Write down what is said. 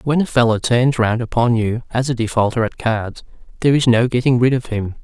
When a fellow turns round upon you as a defaulter at cards, there is no getting rid of him.